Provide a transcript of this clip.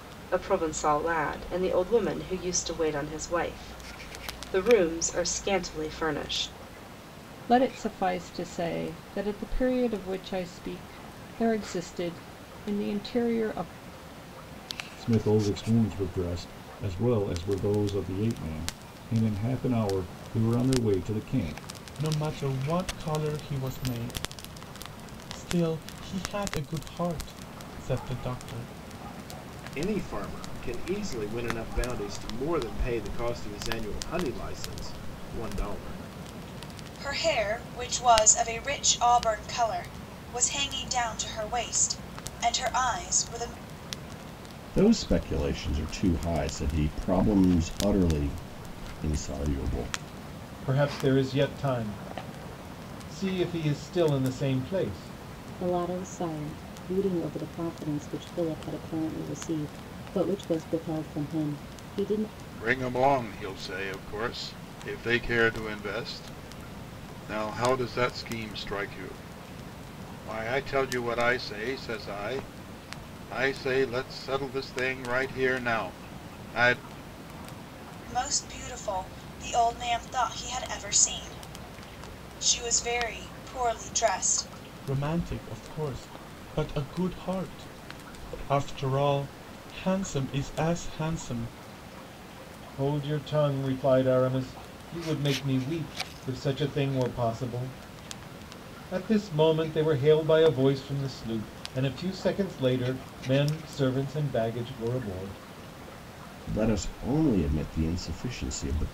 a Provençal lad, and the old woman who used to wait on his wife. The rooms are scantily furnished. Let it suffice to say that at the period of which I speak, there existed, in the interior of Smith Oldrick's wounds were dressed, as well as were those of the ape-man, and in half an hour they were on their way to the camp. No matter what color he was made, still he had a good heart, said the doctor. Any farmer can easily win enough bounties to more than pay the cost of his annual hunting license, $1. Her hair, which was of a rich auburn color, was hanging down to her waist, and her eyes were the... Those speculations are too high, said he. Problems utterly insoluble. Perhaps there is yet time. See if he is still in the same place. The latter was silent, brooding over the confidence which Philip had apparently received, but which was withheld from him. He didn't... Bring them along, he'll say, of course, if they care to invest. Now, how does that scheme strike you? Why, I tell you what I say, says I. I say let's settle this thing right here now. Most beautiful the old man thought he had ever seen. She was very poorly dressed. Romantic, of course, but a good heart. But after all, handsome is as handsome. Hold your tongue, replied Aramis. You would make me weep if such a thing were possible. At this moment they were hailed by a voice from the sloop, and a few seconds later, men, servants, and baggage were aboard. Let us only admit the insufficiency of the